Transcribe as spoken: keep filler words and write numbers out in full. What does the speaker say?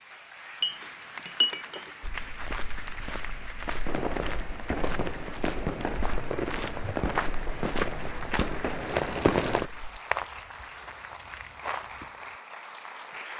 (no speech)